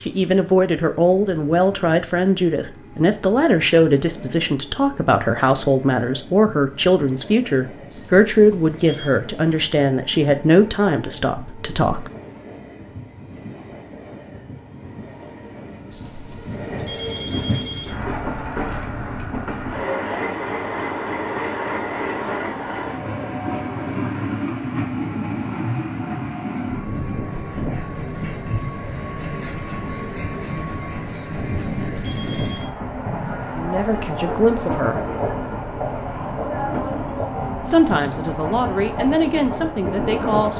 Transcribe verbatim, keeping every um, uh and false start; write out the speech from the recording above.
She even avoided her old and well-tried friend Judith, and if the latter showed a disposition to talk about her household matters or her children's future, Gertrude would give her to understand that she had no time to stop to talk. Never catch a glimpse of her. Sometimes it is a lottery, and then again something that they call